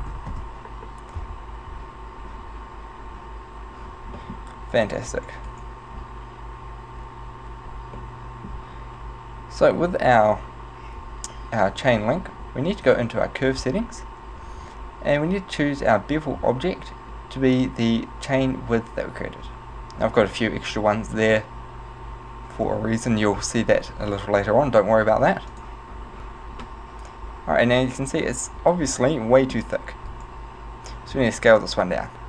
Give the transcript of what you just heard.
Fantastic. So with our chain link, we need to go into our curve settings, and we need to choose our default object to be the chain width that we created. Now I've got a few extra ones there for a reason. You'll see that a little later on, don't worry about that. Alright, now you can see it's obviously way too thick, so we need to scale this one down.